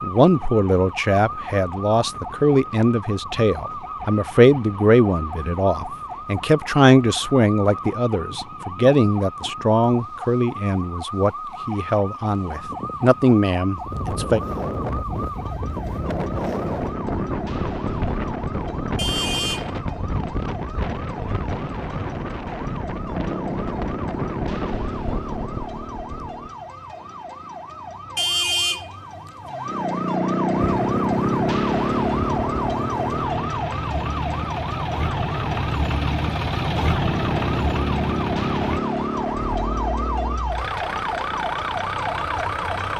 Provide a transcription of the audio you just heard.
One poor little chap had lost the curly end of his tail. I'm afraid the gray one bit it off, and kept trying to swing like the others, forgetting that the strong, curly end was what he held on with. Nothing, ma'am. It's fake.